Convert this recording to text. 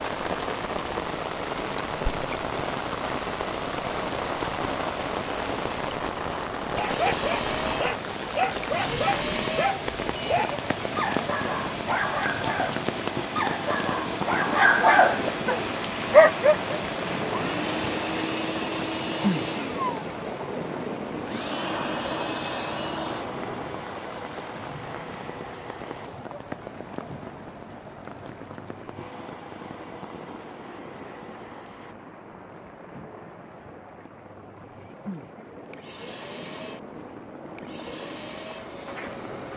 (no speech)